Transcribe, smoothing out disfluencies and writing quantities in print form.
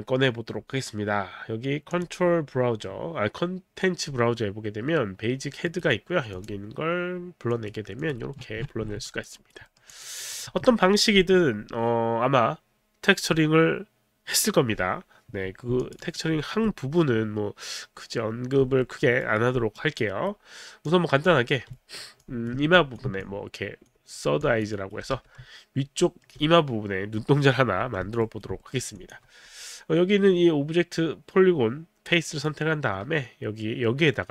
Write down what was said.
꺼내 보도록 하겠습니다. 여기 컨트롤 브라우저, 컨텐츠 브라우저에 보게 되면 베이직 헤드가 있고요. 여기 있는 걸 불러내게 되면 이렇게 불러낼 수가 있습니다. 어떤 방식이든 아마 텍스처링을 했을 겁니다. 네, 그 텍스처링 한 부분은 뭐 굳이 언급을 크게 안 하도록 할게요. 우선 뭐 간단하게 이마 부분에 뭐 이렇게 서드 아이즈라고 해서 위쪽 이마 부분에 눈동자를 하나 만들어 보도록 하겠습니다. 여기는 이 오브젝트 폴리곤 페이스를 선택한 다음에 여기에다가